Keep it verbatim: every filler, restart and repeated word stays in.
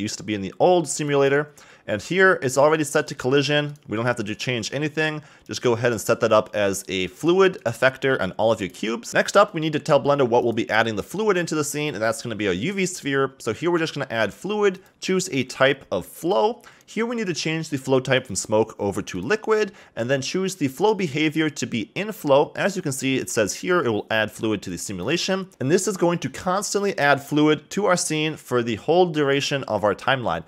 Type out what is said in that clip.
It used to be in the old simulator. And here it's already set to collision. We don't have to do change anything. Just go ahead and set that up as a fluid effector on all of your cubes. Next up, we need to tell Blender what we'll be adding the fluid into the scene, and that's going to be a U V sphere. So here we're just going to add fluid, choose a type of flow. Here we need to change the flow type from smoke over to liquid, and then choose the flow behavior to be in flow. As you can see, it says here it will add fluid to the simulation. And this is going to constantly add fluid to our scene for the whole duration of our timeline.